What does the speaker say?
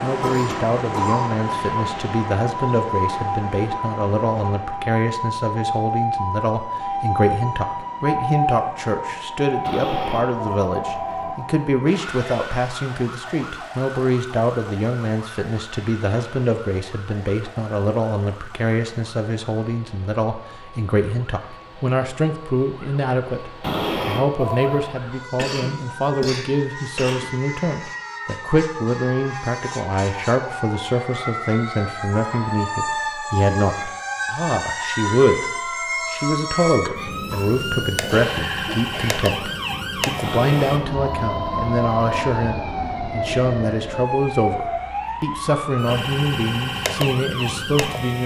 Marguerite's doubt of the young man's fitness to be the husband of Grace had been based not a little on the precariousness of his holdings and little in Great Hintock. Great Hintock Church stood at the upper part of the village. It could be reached without passing through the street. Milbury's doubt of the young man's fitness to be the husband of Grace had been based not a little on the precariousness of his holdings and little in Great Hintock. When our strength proved inadequate, the help of neighbors had to be called in, and Father would give his service in return. That quick, glittering, practical eye, sharp for the surface of things and for nothing beneath it, he had not. Ah, she would. She was a tolerant, and Ruth took a breath of deep content. Keep the blind down till I come, and then I'll assure him and show him that his trouble is over. Keep suffering on human beings, seeing it is supposed to be